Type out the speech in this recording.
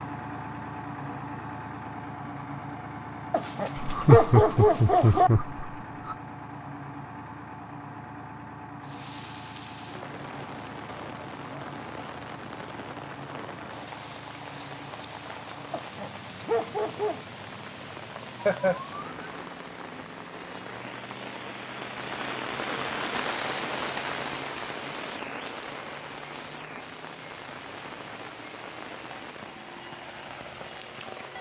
(no speech)